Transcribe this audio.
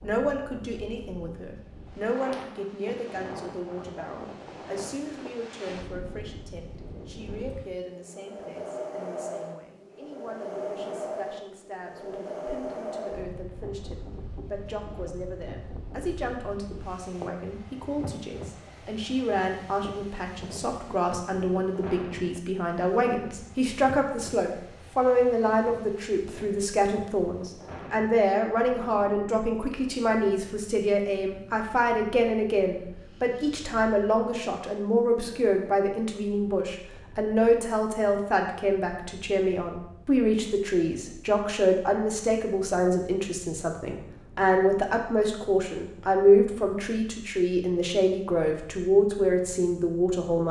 No one could do anything with her. No one could get near the guns or the water barrel. As soon as we returned for a fresh attempt, she reappeared in the same place and in the same way. Any one of the vicious flashing stabs would have pinned him to the earth and finished him, but Jock was never there. As he jumped onto the passing wagon, he called to Jess, and she ran out of a patch of soft grass under one of the big trees behind our wagons. He struck up the slope, following the line of the troop through the scattered thorns, and there, running hard and dropping quickly to my knees for steadier aim, I fired again and again, but each time a longer shot and more obscured by the intervening bush, and no telltale thud came back to cheer me on. We reached the trees. Jock showed unmistakable signs of interest in something, and with the utmost caution, I moved from tree to tree in the shady grove towards where it seemed the waterhole